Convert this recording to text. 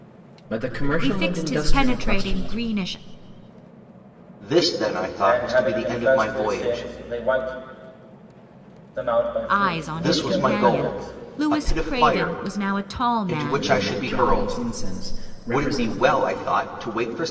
But the commercial we fixed his penetrating greenish. This, then, I thought, was to be the end of my voyage. Eyes on his companion. This was my goal. Louis Craven was now a tall man into which I should be hurled. Would it be well, I thought, to wait for